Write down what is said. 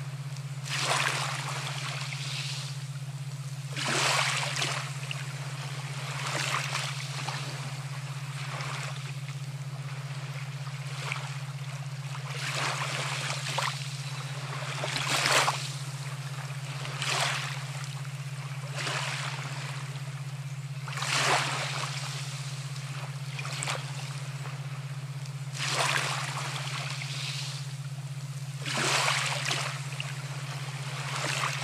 (no speech)